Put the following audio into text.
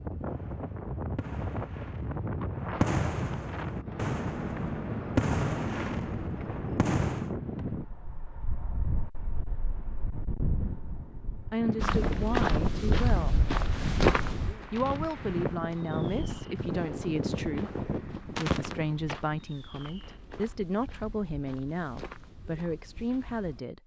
I understood why too well. You are willfully blind now, miss, if you don't see it's true, was the stranger's biting comment. This did not trouble him any now, but her extreme pallor did,